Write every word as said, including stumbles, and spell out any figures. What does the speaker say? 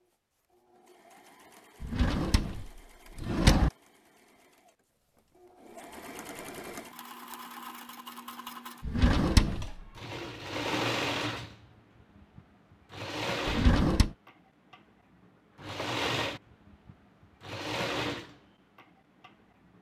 (no speech)